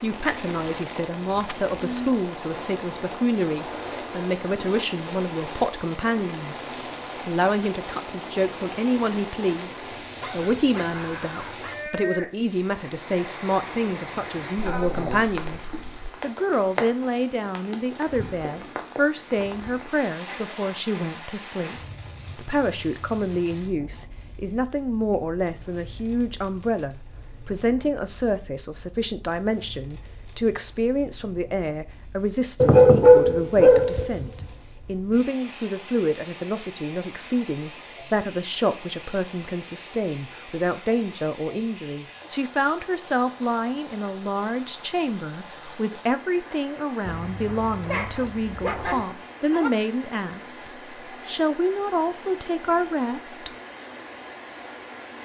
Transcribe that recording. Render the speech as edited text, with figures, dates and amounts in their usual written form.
"You patronise," he said, "a master of the schools for the sake of his pecuniary, and make a rhetorician one of your pot companions, allowing him to cut his jokes on any one he pleased. A witty man, no doubt; but it was an easy matter to say smart things of such as you and your companions." The girl then lay down in the other bed, first saying her prayers before she went to sleep. The parachute commonly in use is nothing more or less than a huge umbrella, presenting a surface of sufficient dimension to experience from the air a resistance equal to the weight of descent, in moving through the fluid at a velocity not exceeding that of the shock which a person can sustain without danger or injury. She found herself lying in a large chamber with everything around belonging to regal pomp. Then the maiden asked, "Shall we not also take our rest?"